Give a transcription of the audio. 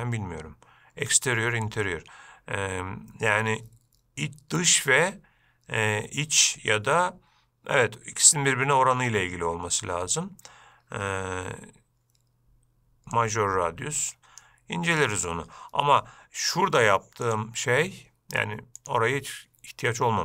bilmiyorum. Exterior, interior. Yani dış ve iç ya da evet ikisinin birbirine oranı ile ilgili olması lazım. Major radius. İnceleriz onu. Ama şurada yaptığım şey yani oraya hiç ihtiyaç olmamış.